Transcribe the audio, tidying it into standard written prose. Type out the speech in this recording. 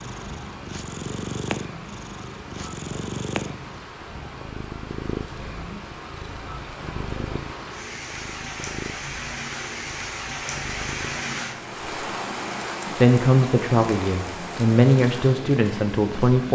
Then comes the travel year, and many are still students until 24